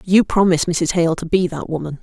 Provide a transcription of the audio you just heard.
You promised Mrs. Hale to be that woman.